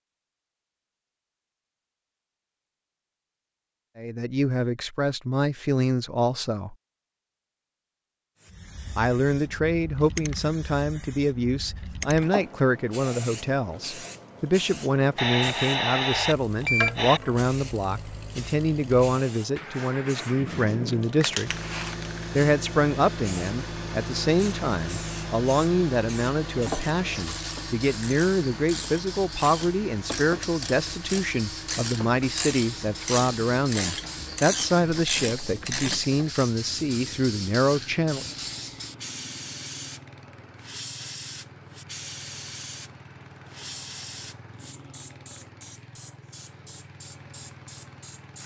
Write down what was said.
That you have expressed my feelings also. I learned the trade, hoping sometime to be of use. I am night clerk at one of the hotels. The bishop one afternoon came out of the settlement and walked around the block, intending to go on a visit to one of his new friends in the district. There had sprung up in them, at the same time, a longing that amounted to a passion to get nearer the great physical poverty and spiritual destitution of the mighty city that throbbed around them. That side of the ship that could be seen from the sea through the narrow channel.